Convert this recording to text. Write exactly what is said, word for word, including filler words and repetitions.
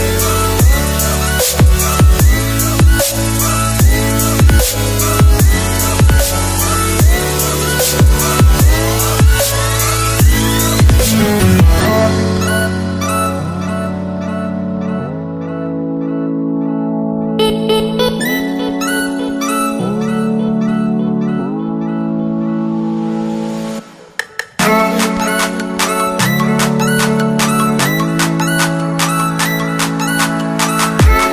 (no speech)